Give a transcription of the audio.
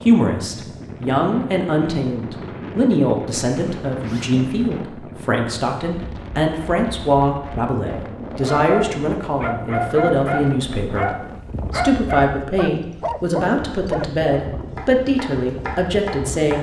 Humorist, young and untamed, lineal descendant of Eugene Field, Frank Stockton, and Francois Rabelais, desires to run a column in a Philadelphia newspaper. Stupefied with pain, was about to put them to bed, but Dieterle objected, saying,